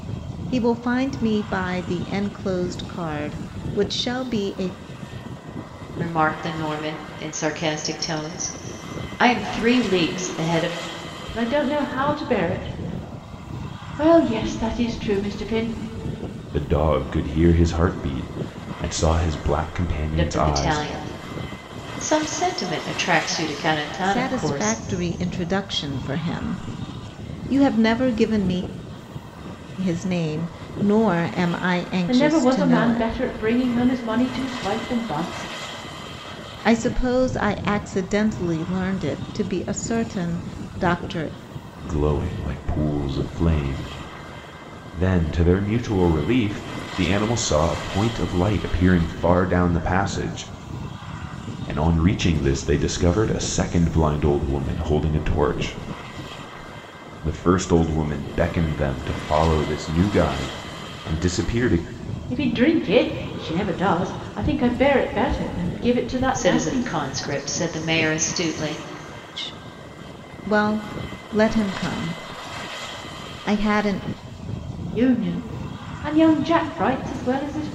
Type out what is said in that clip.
He will find me by the enclosed card, which shall be a... remarked the Norman in sarcastic tones. I am 3 leagues ahead of... I don't know how to bear it. Well, yes, that is true, Mr. Finn. The dog could hear his heartbeat and saw his black companion's eyes. Italian. Some sentiment attracts you to Canantana, of course. Satisfactory introduction for him. You have never given me his name, nor am I anxious to know it. There never was a man better at bringing home his money to his wife than Bunce. I suppose I accidentally learned it to be a certain Dr. glowing like pools of flame. Then, to their mutual relief, the animals saw a point of light appearing far down the passage. And on reaching this, they discovered a second blind old woman holding a torch. The first old woman beckoned them to follow this new guide and disappeared. If you drink it, she never does, I think I'd bear it better and give it to that citizen conscript, said the mayor astutely. Well, let him come. I hadn't... You knew. And young Jack writes as well as his